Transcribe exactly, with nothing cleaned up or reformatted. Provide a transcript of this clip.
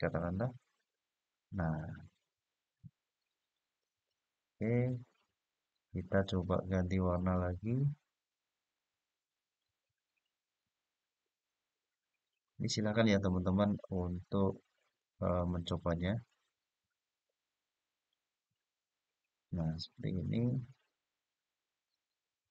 katakanlah. Nah, oke, kita coba ganti warna lagi. Ini silakan ya teman-teman untuk uh, mencobanya. Nah, seperti ini.